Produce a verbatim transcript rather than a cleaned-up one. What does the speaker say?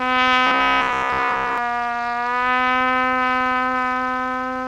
(no speech)